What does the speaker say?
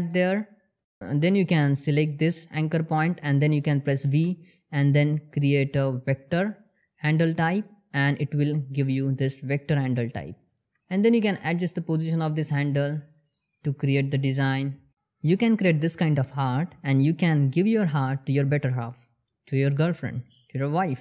there. And then you can select this anchor point and then you can press V and then create a vector handle type, and it will give you this vector handle type. And then you can adjust the position of this handle to create the design. You can create this kind of heart, and you can give your heart to your better half, to your girlfriend, to your wife.